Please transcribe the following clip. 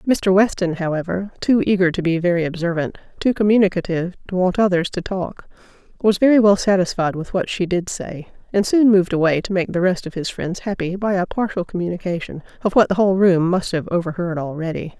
Mr. Weston, however, too eager to be very observant, too communicative to want others to talk, was very well satisfied with what she did say, and soon moved away to make the rest of his friends happy by a partial communication of what the whole room must have overheard already.